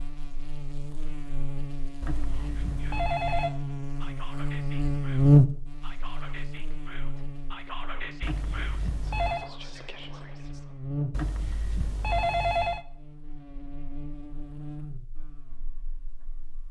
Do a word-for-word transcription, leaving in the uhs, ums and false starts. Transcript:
(no speech)